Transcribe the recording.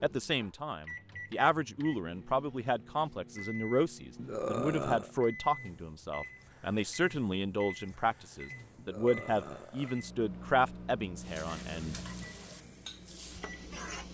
At the same time, the average Ulleran probably had complexes and neuroses that would have had Freud talking to himself, and they certainly indulged in practices that would have even stood Krafft-Ebing's hair on end.